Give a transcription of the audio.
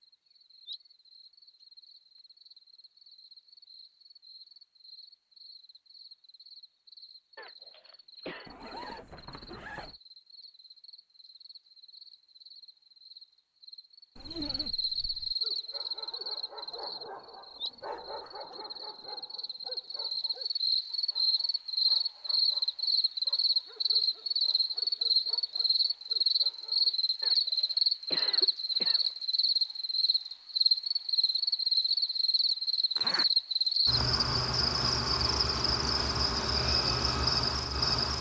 (no speech)